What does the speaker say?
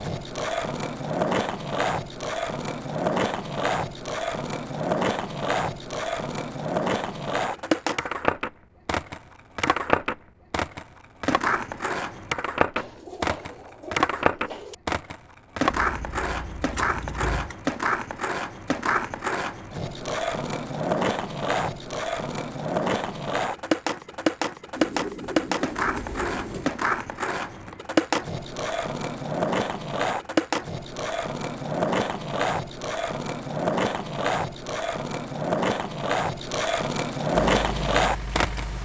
(no speech)